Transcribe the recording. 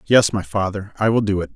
"Yes, my father, I will do it."